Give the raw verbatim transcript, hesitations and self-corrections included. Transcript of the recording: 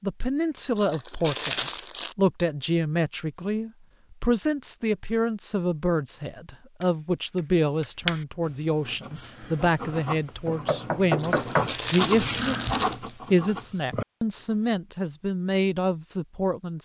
The peninsula of Porta, looked at geometrically, presents the appearance of a bird's head, of which the bill is turned toward the ocean, the back of the head towards Weymouth. The isthmus is its neck. And cement has been made of the Portland